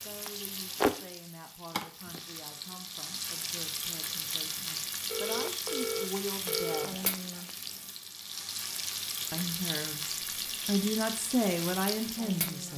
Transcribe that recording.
They used to say in that part of the country I come from, but I think oiled bed and herbs. I do not say what I intend to say.